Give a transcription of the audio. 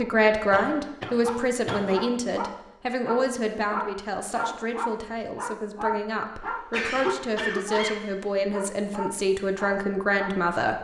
The Gradgrind, who was present when they entered, having always heard Bounderby tell such dreadful tales of his bringing up, reproached her for deserting her boy in his infancy to a drunken grandmother,